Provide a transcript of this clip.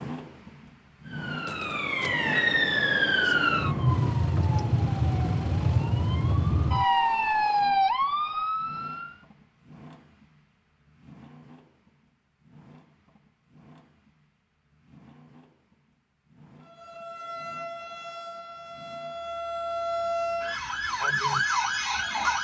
(no speech)